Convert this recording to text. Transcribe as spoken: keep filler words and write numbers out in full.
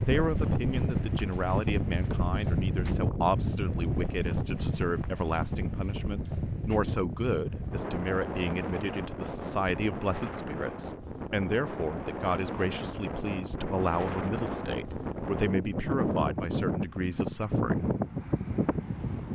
They are of opinion that the generality of mankind are neither so obstinately wicked as to deserve everlasting punishment, nor so good as to merit being admitted into the society of blessed spirits, and therefore that God is graciously pleased to allow of a middle state, where they may be purified by certain degrees of suffering.